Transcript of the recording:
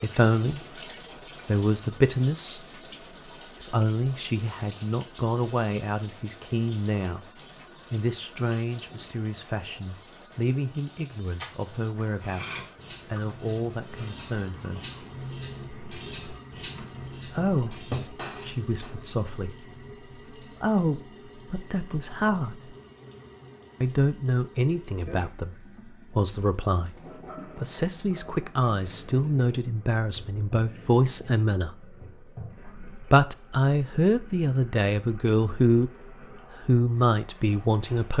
If only there was the bitterness, if only she had not gone away out of his ken now, in this strange, mysterious fashion, leaving him ignorant of her whereabouts and of all that concerned her. "Oh," she whispered softly. "Oh, but that was hard." "I don't know anything about them," was the reply, but Cecily's quick eyes still noted embarrassment in both voice and manner. "But I heard the other day of a girl who might be wanting a